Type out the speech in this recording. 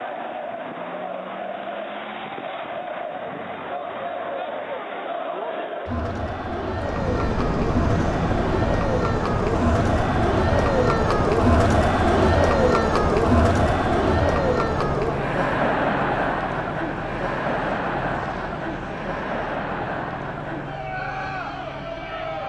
(no speech)